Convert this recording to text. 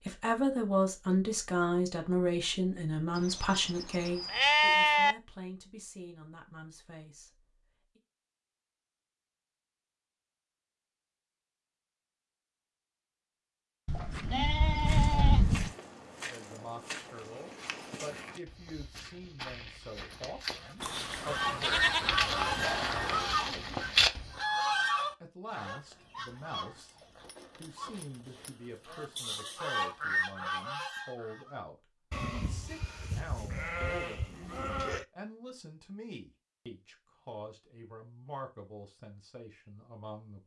If ever there was undisguised admiration in a man's passionate gaze, it was there plain to be seen on that man's face. There's the mock turtle, but if you've seen them so often, at last, the mouse, who seemed to be a person of authority among them, called out, "Sit down, all of you, and listen to me," which caused a remarkable sensation among the